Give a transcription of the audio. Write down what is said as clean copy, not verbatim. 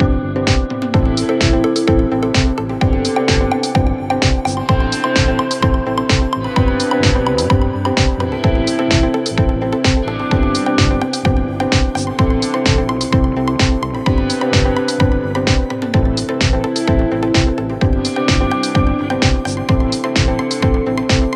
(no speech)